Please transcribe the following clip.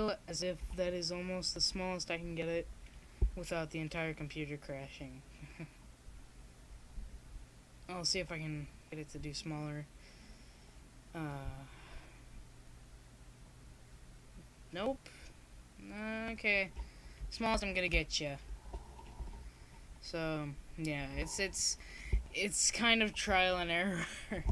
as if that is almost the smallest I can get it without the entire computer crashing. I'll see if I can get it to do smaller. Nope. Okay. Smallest I'm gonna get you. So yeah, it's kind of trial and error.